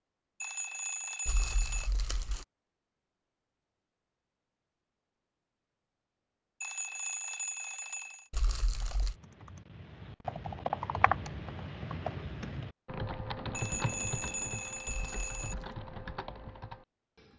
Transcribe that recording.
(no speech)